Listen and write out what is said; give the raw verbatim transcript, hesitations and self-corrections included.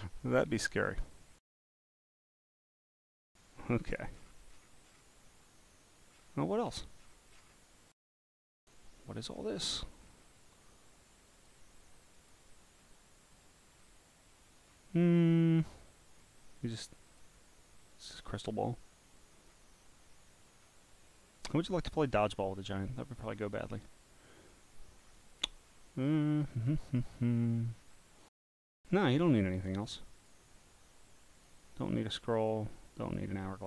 That'd be scary. Okay. Well, what else? What is all this? Hmm. You just... This is a crystal ball. How would you like to play dodgeball with a giant? That would probably go badly. Mm-hmm. No, you don't need anything else. Don't need a scroll. Don't need an hourglass.